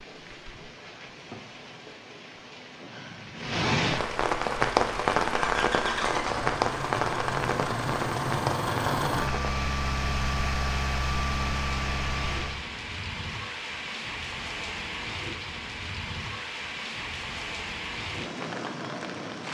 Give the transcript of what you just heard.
(no speech)